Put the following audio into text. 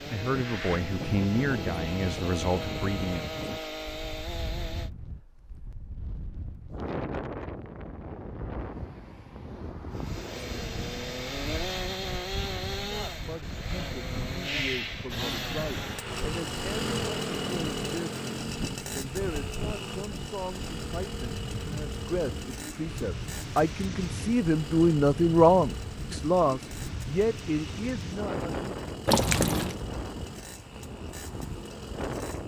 I heard of a boy who came near dying as the result of breathing in. I can conceive him doing nothing wrong. It's lost, yet it is not.